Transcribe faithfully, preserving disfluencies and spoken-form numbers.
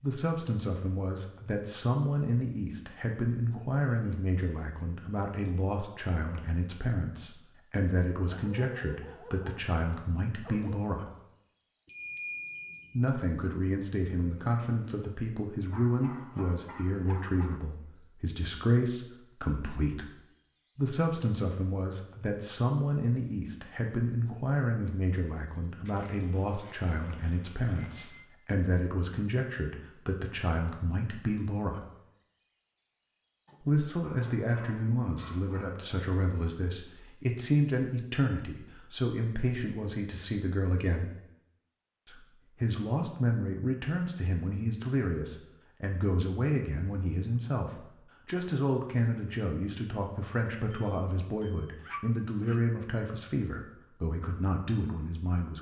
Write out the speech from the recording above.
The substance of them was that someone in the East had been inquiring of Major Lackland about a lost child and its parents, and that it was conjectured that the child might be Laura. Nothing could reinstate him in the confidence of the people. His ruin was irretrievable, his disgrace complete. The substance of them was that someone in the East had been inquiring of Major Lackland about a lost child and its parents, and that it was conjectured that the child might be Laura. Blissful as the afternoon was delivered up to such a revel as this, it seemed an eternity, so impatient was he to see the girl again. His lost memory returns to him when he is delirious, and goes away again when he is himself, just as old Canada Joe used to talk the French patois of his boyhood in the delirium of typhus fever, though he could not do it when his mind was